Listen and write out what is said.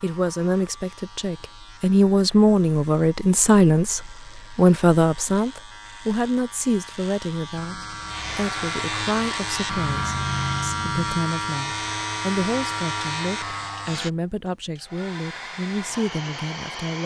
It was an unexpected check, and he was mourning over it in silence, when Father Absinthe, who had not ceased ferreting about, uttered a cry of surprise at the time of life, and the whole structure looked as remembered objects will look when we see them again after a